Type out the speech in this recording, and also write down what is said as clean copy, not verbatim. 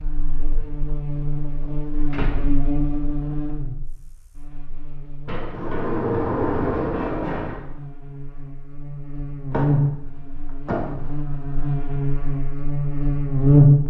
(no speech)